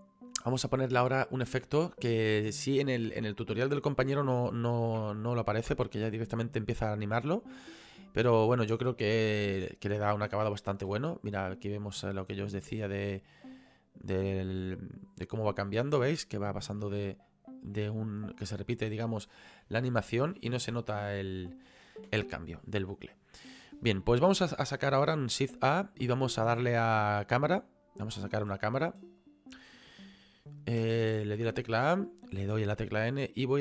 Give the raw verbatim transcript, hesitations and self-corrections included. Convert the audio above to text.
Vamos a ponerle ahora un efecto que sí en el, en el tutorial del compañero no, no, no lo aparece porque ya directamente empieza a animarlo. Pero bueno, yo creo que, que le da un acabado bastante bueno. Mira, aquí vemos lo que yo os decía de, de, de cómo va cambiando. ¿Veis? Que va pasando de, de un... que se repite, digamos, la animación y no se nota el, el cambio del bucle. Bien, pues vamos a, a sacar ahora un Shift A y vamos a darle a cámara. Vamos a sacar una cámara. Eh, le doy la tecla A, le doy a la tecla N y voy